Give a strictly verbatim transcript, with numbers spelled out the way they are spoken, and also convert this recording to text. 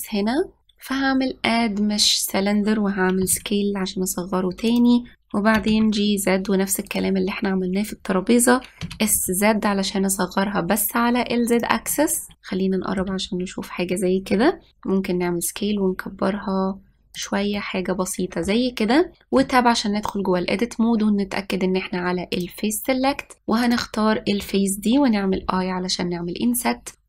هنا، فهعمل اد مش سلندر وهعمل سكيل عشان اصغره تاني، وبعدين جي زد ونفس الكلام اللي احنا عملناه في الترابيزة، اس زد علشان اصغرها بس على ال زد اكسس. خلينا نقرب عشان نشوف حاجة زي كده. ممكن نعمل سكيل ونكبرها شوية حاجة بسيطة زي كده، وتاب عشان ندخل جوه الاديت مود ونتأكد ان احنا على الفيس سيلكت، وهنختار الفيس دي ونعمل اي علشان نعمل انسات،